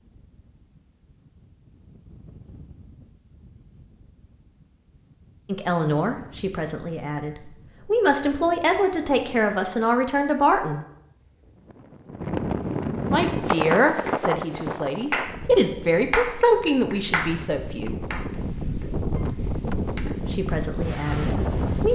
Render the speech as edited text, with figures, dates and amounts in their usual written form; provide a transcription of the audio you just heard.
"Think, Elinor," she presently added, "we must employ Edward to take care of us in our return to Barton." "My dear," said he to his lady, "it is very provoking that we should be so few." She presently added, "We